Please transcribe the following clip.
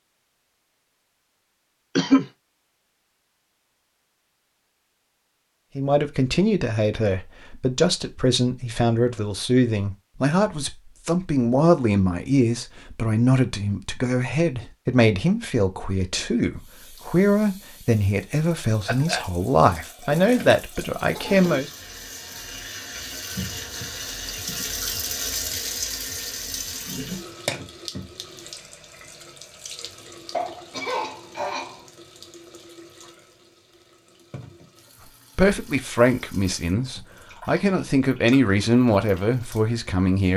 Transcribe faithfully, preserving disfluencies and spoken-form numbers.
He might have continued to hate her, but just at present he found her a little soothing. My heart was thumping wildly in my ears, but I nodded to him to go ahead. It made him feel queer too. Queerer than he had ever felt in his whole life. I know that, but I care most... Perfectly frank, Miss Innes, I cannot think of any reason whatever for his coming here